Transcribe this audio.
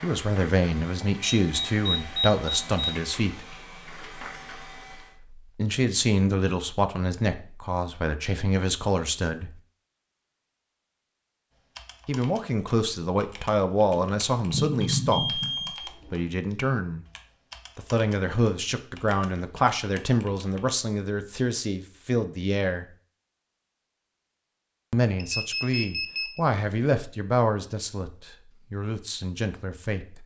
He was rather vain of his neat shoes, too, and doubtless stunted his feet. And she had seen the little spot on his neck caused by the chafing of his collar stud. He'd been walking close to the white tile wall, and I saw him suddenly stop, but he didn't turn. The thudding of their hooves shook the ground, and the clash of their timbrels and the rustling of their thyrsi filled the air. Many in such glee, why have ye left your bowers desolate, your lutes and gentler fate?